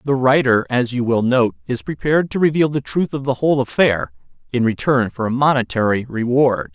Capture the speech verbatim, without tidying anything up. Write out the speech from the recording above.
The writer, as you will note, is prepared to reveal the truth of the whole affair in return for a monetary reward.